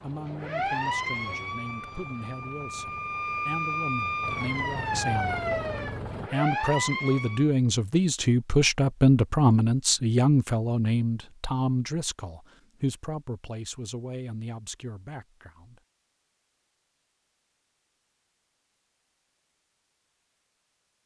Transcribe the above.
Among them came a stranger named Pudd'nhead Wilson, and a woman named Roxana. And presently the doings of these two pushed up into prominence a young fellow named Tom Driscoll, whose proper place was away in the obscure background.